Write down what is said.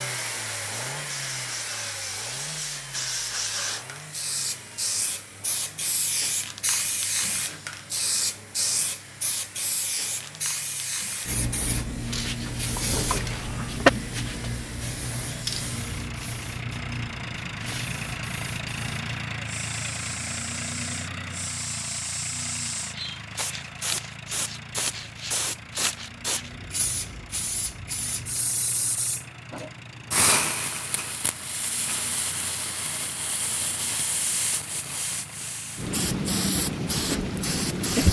(no speech)